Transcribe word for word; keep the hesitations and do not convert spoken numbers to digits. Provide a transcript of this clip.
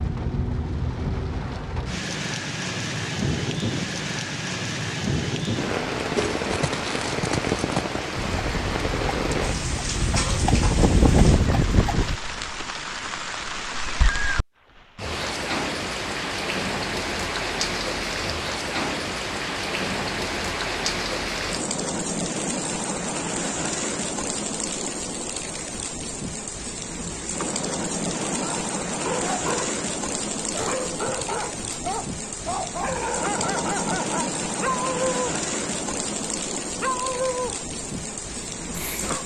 (no speech)